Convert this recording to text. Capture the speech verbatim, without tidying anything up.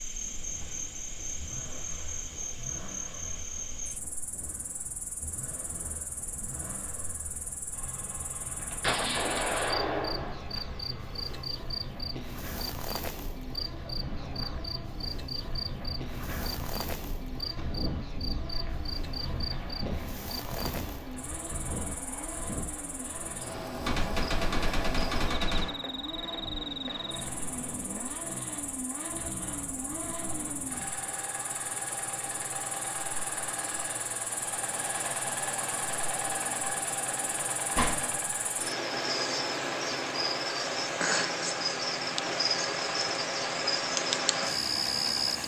(no speech)